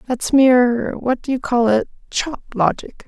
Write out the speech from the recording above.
That's mere, what do you call it, chop logic.